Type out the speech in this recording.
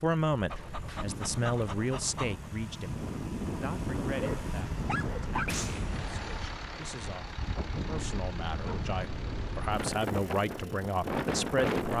For a moment, as the smell of real steak reached him, Doc regretted that. This is a personal matter which I perhaps had no right to bring up. It spread the cry